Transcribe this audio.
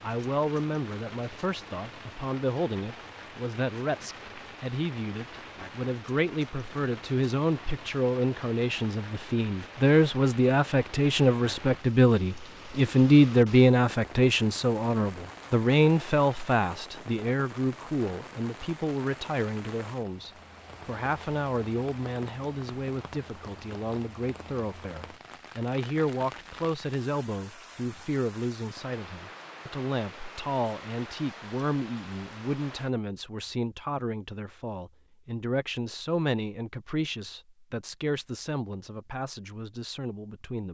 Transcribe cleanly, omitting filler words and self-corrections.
I well remember that my first thought, upon beholding it, was that Retzch, had he viewed it, would have greatly preferred it to his own pictorial incarnations of the fiend. Theirs was the affectation of respectability, if indeed there be an affectation so honourable. The rain fell fast, the air grew cool, and the people were retiring to their homes. For half an hour the old man held his way with difficulty along the great thoroughfare, and I here walked close at his elbow through fear of losing sight of him. At a lamp, tall, antique, worm-eaten, wooden tenements were seen tottering to their fall, in directions so many and capricious that scarce the semblance of a passage was discernible between them.